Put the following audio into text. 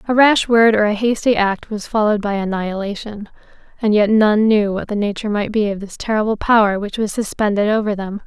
A rash word or a hasty act was followed by annihilation, and yet none knew what the nature might be of this terrible power which was suspended over them.